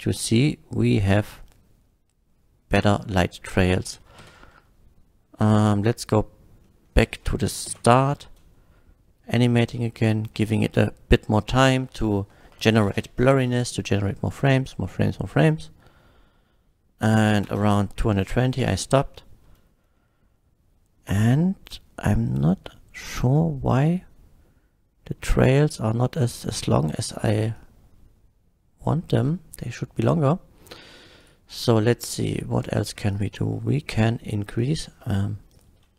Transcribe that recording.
to see we have better light trails. Let's go back to the start, animating again, giving it a bit more time to generate blurriness, to generate more frames. And around 220 I stopped. And I'm not sure why the trails are not as long as I want them. They should be longer. So let's see, what else can we do? We can increase